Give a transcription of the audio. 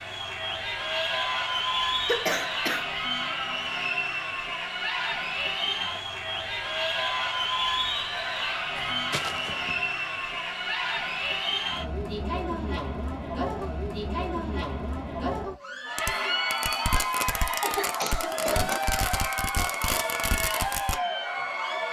(no speech)